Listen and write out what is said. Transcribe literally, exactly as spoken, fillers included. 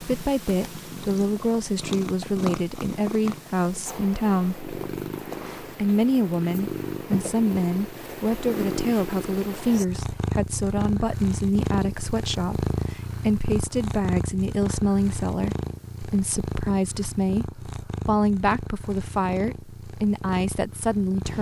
Bit by bit, the little girl's history was related in every house in town, and many a woman and some men wept over the tale of how the little fingers had sewed on buttons in the attic sweatshop and pasted bags in the ill-smelling cellar, in surprised dismay, falling back before the fire in eyes that suddenly turned